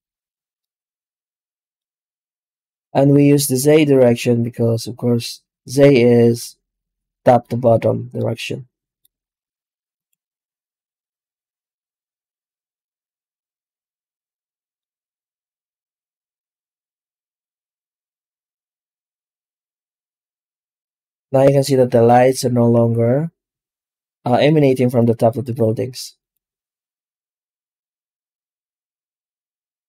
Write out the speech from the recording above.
And we use the Z direction because, of course, Z is top to bottom direction. Now you can see that the lights are no longer emanating from the top of the buildings.